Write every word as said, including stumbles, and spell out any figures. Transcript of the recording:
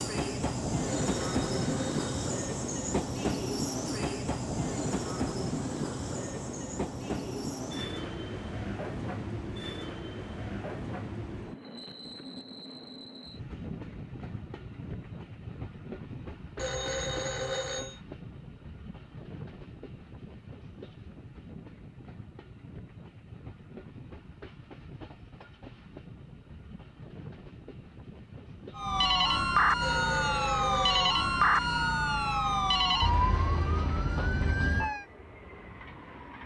(no speech)